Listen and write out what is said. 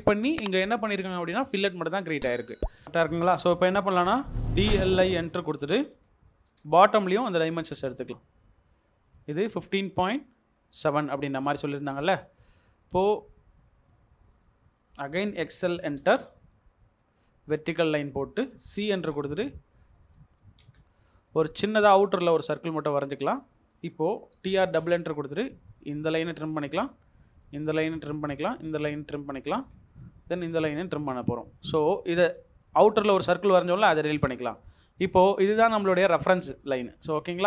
பண்ணி இங்கே என்ன பண்ணியிருக்காங்க அப்படின்னா ஃபில்லட் மட்டும் தான் க்ரியேட் ஆகிருக்கு. கரெக்டாக இருக்குங்களா? ஸோ இப்போ என்ன பண்ணலான்னா DLI என்ட்ரு கொடுத்துட்டு பாட்டம்லேயும் அந்த டைமென்ஷன்ஸ் எடுத்துக்கலாம். இது 15.7 அப்படின்ற மாதிரி சொல்லியிருந்தாங்கல்ல. இப்போது again XL enter vertical line போட்டு C என்ட்ரு கொடுத்துட்டு ஒரு சின்னதாக அவுட்டரில் ஒரு சர்க்கிள் மட்டும் வரைஞ்சிக்கலாம். இப்போது TR டபுள் என்ட்ரு கொடுத்துட்டு இந்த லைனை ட்ரிம் பண்ணிக்கலாம், இந்த லைனை ட்ரிம் பண்ணிக்கலாம், இந்த லைன் ட்ரிம் பண்ணிக்கலாம், தென் இந்த லைனை ட்ரிம் பண்ண போகிறோம். ஸோ இதை அவுட்டரில் ஒரு சர்க்கிள் வரைஞ்சோம்ல அதை டெலீட் பண்ணிக்கலாம். இப்போது இதுதான் நம்மளுடைய ரெஃபரன்ஸ் லைன். ஸோ ஓகேங்களா?